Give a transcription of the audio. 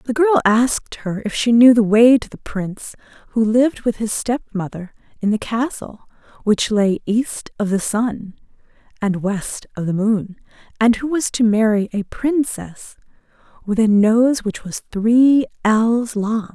The girl asked her if she knew the way to the prince, who lived with his stepmother in the castle, which lay east of the sun and west of the moon, and who was to marry a princess with a nose which was 3 ells long.